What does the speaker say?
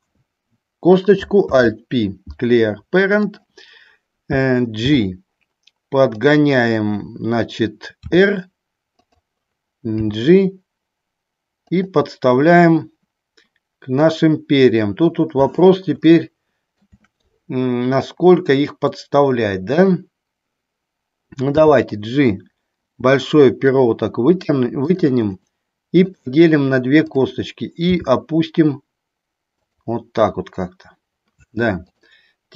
косточку Alt-P, clear parent, G, подгоняем, значит, R, G и подставляем к нашим перьям. Тут вопрос теперь, насколько их подставлять, да? Ну давайте G, большое перо вот так вытянем и поделим на две косточки и опустим вот так вот как-то, да.